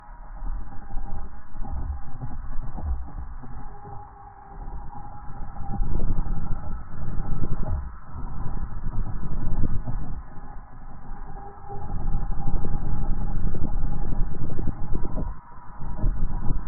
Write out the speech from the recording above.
(no speech)